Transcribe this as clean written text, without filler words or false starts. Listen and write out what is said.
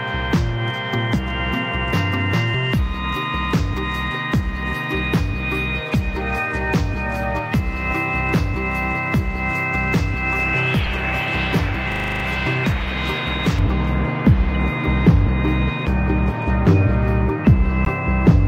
(no speech)